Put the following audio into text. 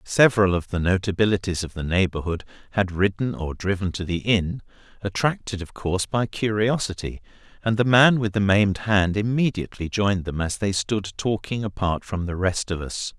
Several of the notabilities of the neighbourhood had ridden or driven to the inn, attracted of course by curiosity, and the man with the maimed hand immediately joined them as they stood talking apart from the rest of us.